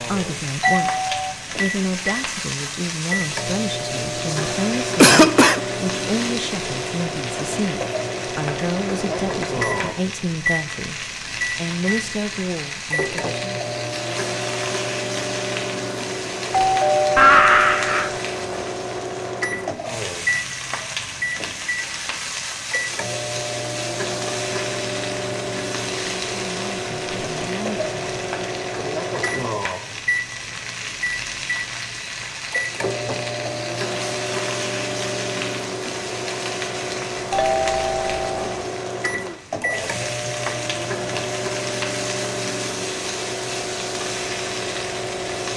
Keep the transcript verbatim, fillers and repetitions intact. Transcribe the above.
Argument one. With an audacity which even now astonishes me, came a famous story which only shepherds may easily see. Our girl was a deputy in eighteen thirty, and Minister of War in the British.